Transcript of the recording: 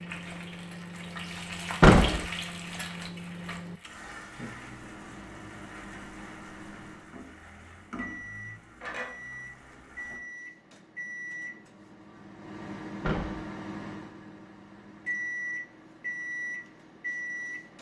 (no speech)